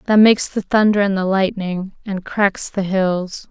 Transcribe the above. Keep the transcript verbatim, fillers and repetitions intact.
that makes the thunder and the lightning and cracks the hills.